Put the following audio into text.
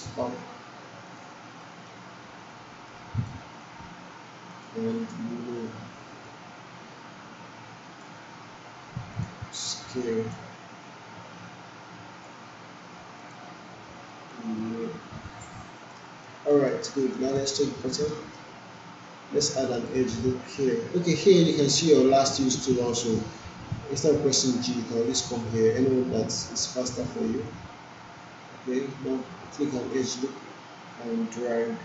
stop. Dulu skill alright, good. Now let's take the button. Let's add an edge loop here. Okay, here you can see your last use tool also. Instead of pressing G, you can always come here. Anyone that is faster for you. Okay, now click on edge loop and drag